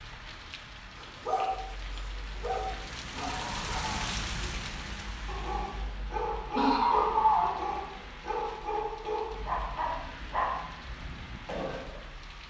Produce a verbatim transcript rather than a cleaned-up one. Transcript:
(no speech)